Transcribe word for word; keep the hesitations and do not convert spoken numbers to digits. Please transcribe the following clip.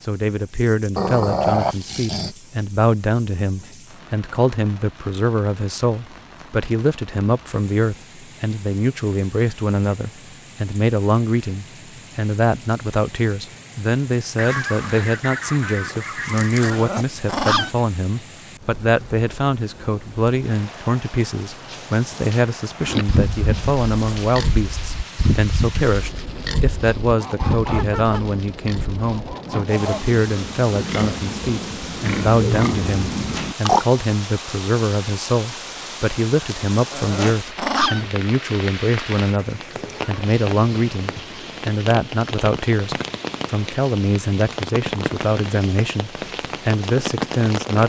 So David appeared and fell at Jonathan's feet, and bowed down to him, and called him the preserver of his soul. But he lifted him up from the earth, and they mutually embraced one another, and made a long greeting, and that not without tears. Then they said that they had not seen Joseph, nor knew what mishap had befallen him, but that they had found his coat bloody and torn to pieces, whence they had a suspicion that he had fallen among wild beasts, and so perished, if that was the coat he had on when he came from home. So David appeared and fell at Jonathan's feet, and bowed down to him, and called him the preserver of his soul. But he lifted him up from the earth, and they mutually embraced one another, and made a long greeting, and that not without tears, from calumnies and accusations without examination. And this extends not